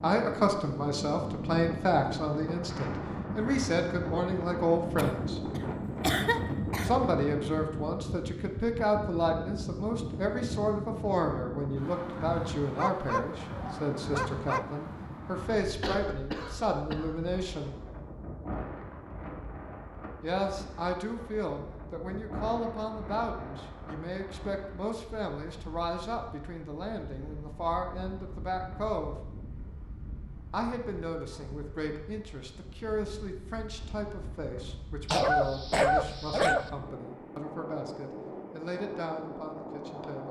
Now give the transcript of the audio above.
I accustomed myself to plain facts on the instant, and we said good morning like old friends. Somebody observed once that you could pick out the likeness of most every sort of a foreigner when you looked about you in our parish, said Sister Kaplan, her face brightening with sudden illumination. Yes, I do feel that when you call upon the Bowdens, you may expect most families to rise up between the landing and the far end of the back cove. I had been noticing with great interest the curiously French type of face which Miss Russell Company out of her basket and laid it down upon the kitchen table.